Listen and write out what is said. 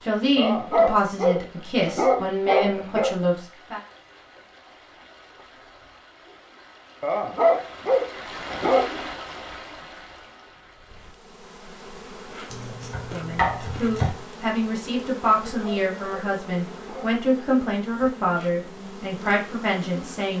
Jolie deposited a kiss on Mme. Kochelov's back. Woman who, having received a box on the ear from her husband, went to complain to her father and cried for vengeance, saying